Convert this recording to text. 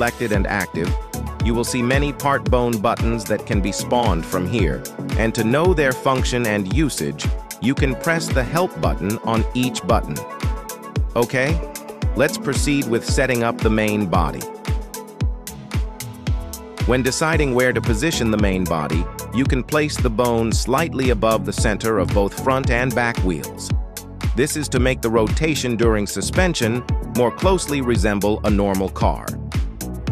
selected and active, you will see many part bone buttons that can be spawned from here. And to know their function and usage, you can press the Help button on each button. Okay, let's proceed with setting up the main body. When deciding where to position the main body, you can place the bone slightly above the center of both front and back wheels. This is to make the rotation during suspension more closely resemble a normal car.